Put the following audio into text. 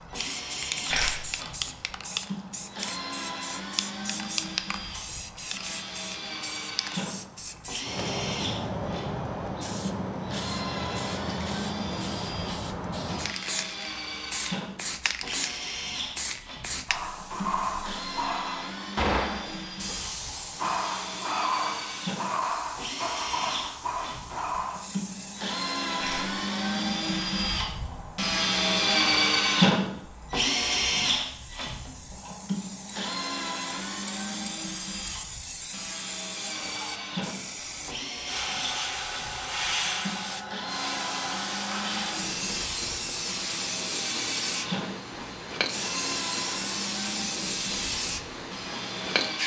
(no speech)